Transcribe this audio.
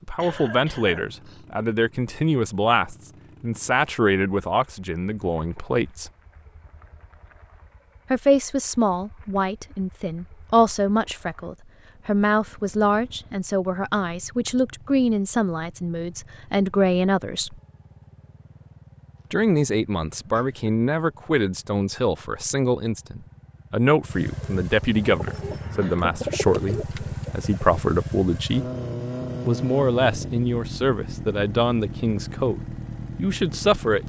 The powerful ventilators added their continuous blasts and saturated with oxygen the glowing plates. Her face was small, white, and thin, also much freckled. Her mouth was large, and so were her eyes, which looked green in some lights and moods, and gray in others. During these 8 months, Barbicane never quitted Stones Hill for a single instant. "A note for you from the Deputy Governor," said the master shortly, as he proffered a folded sheet. "Was more or less in your service that I donned the King's coat. You should suffer it